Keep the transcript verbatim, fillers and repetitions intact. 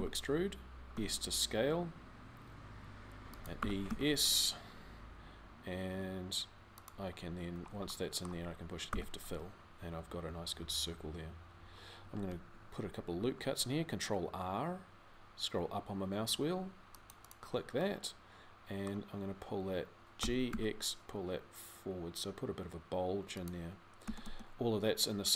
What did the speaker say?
to extrude, S to scale, and E S, and I can then, once that's in there, I can push F to fill, and I've got a nice good circle there. I'm going to put a couple of loop cuts in here, Control R, scroll up on my mouse wheel, click that, and I'm going to pull that G, X, pull that forward, so put a bit of a bulge in there. All of that's in the